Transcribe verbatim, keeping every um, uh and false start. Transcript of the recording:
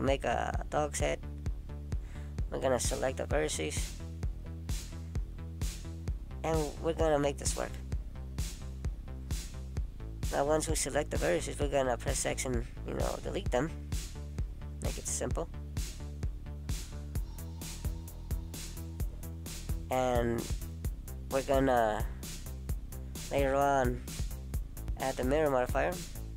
make a dog's head. We're gonna select the vertices, and we're gonna make this work. Now once we select the vertices, we're gonna press X and, you know, delete them. Make it simple. And we're gonna later on add the mirror modifier.